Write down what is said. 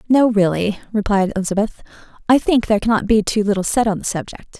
"No, really," replied Elizabeth. "I think there cannot be too little said on the subject.